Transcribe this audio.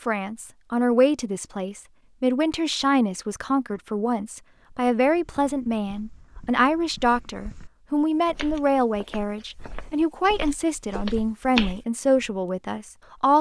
France, on her way to this place, Midwinter's shyness was conquered for once by a very pleasant man, an Irish doctor, whom we met in the railway carriage, and who quite insisted on being friendly and sociable with us, all